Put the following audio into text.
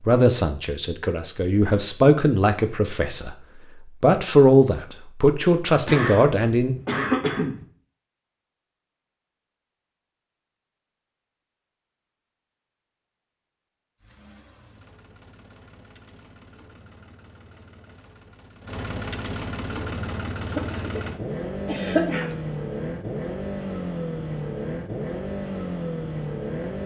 "Brother Sancho," said Carrasco, "you have spoken like a professor, but for all that, put your trust in God and in..."